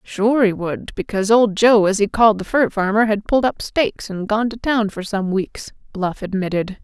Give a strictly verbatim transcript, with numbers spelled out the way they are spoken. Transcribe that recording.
Sure he would, because old Joe, as he called the fur farmer, had pulled up stakes and gone to town for some weeks, Bluff admitted.